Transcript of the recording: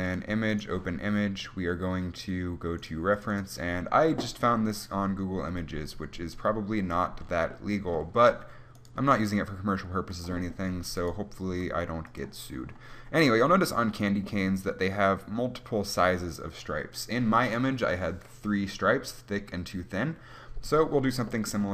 and image, open image. We are going to go to reference, and I just found this on Google Images, which is probably not that legal, but I'm not using it for commercial purposes or anything, so hopefully I don't get sued. Anyway, you'll notice on candy canes that they have multiple sizes of stripes. In my image, I had 3 stripes, thick and 2 thin, so we'll do something similar